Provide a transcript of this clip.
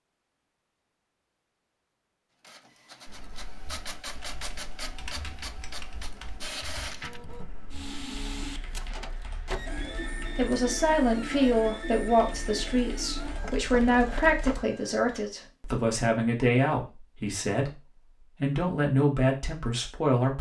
It was a silent trio that walked the streets, which were now practically deserted. "Of us having a day out," he said, "and don't let no bad temper spoil our